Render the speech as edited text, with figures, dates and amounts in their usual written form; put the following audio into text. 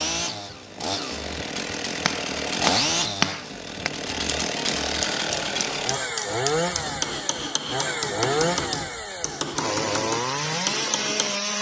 (no speech)